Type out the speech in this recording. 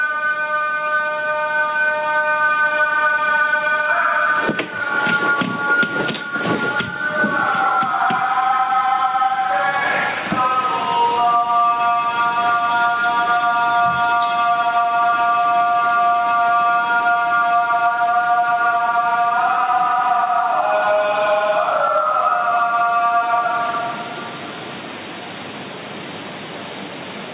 (no speech)